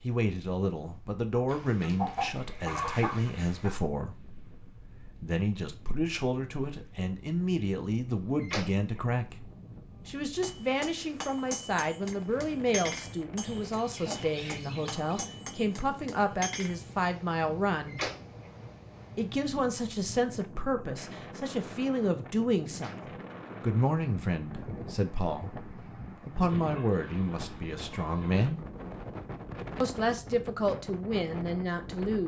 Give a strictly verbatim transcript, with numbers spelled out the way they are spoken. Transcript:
He waited a little, but the door remained shut as tightly as before. Then he just put his shoulder to it, and immediately the wood began to crack. She was just vanishing from my side when the burly male student, who was also staying in the hotel, came puffing up after his five-mile run. It gives one such a sense of purpose, such a feeling of doing something. "Good morning, friend," said Paul. "Upon my word, you must be a strong man." It's less difficult to win than not to lose.